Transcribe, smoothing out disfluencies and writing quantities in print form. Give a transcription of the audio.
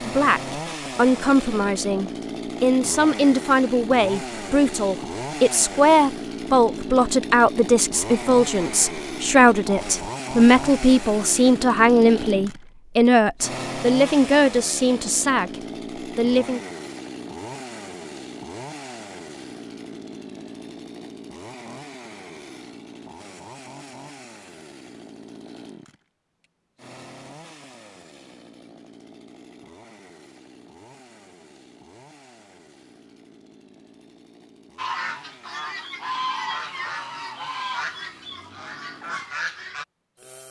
Black, uncompromising, in some indefinable way, brutal. Its square bulk blotted out the disk's effulgence, shrouded it. The metal people seemed to hang limply, inert. The living girders seemed to sag. The living...